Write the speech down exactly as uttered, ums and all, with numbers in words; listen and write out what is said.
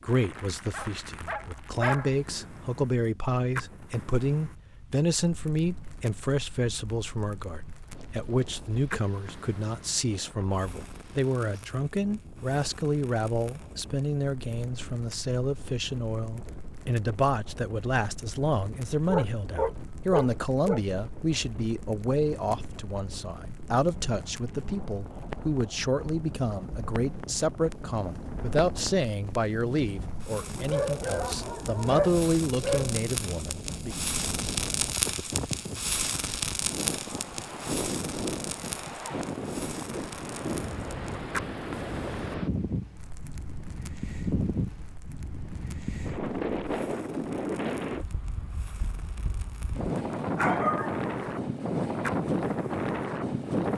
Great was the feasting, with clam bakes, huckleberry pies, and pudding, venison for meat, and fresh vegetables from our garden, at which the newcomers could not cease from marvel. They were a drunken, rascally rabble, spending their gains from the sale of fish and oil in a debauch that would last as long as their money held out. Here on the Columbia, we should be away off to one side, out of touch with the people who would shortly become a great separate common. Without saying, by your leave, or anything else, the motherly-looking native woman